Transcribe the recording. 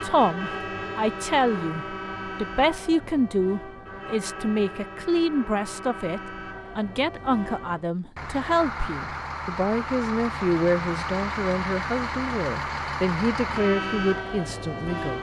Tom, I tell you, the best you can do is to make a clean breast of it and get Uncle Adam to help you. To buy his nephew where his daughter and her husband were, then he declared he would instantly go.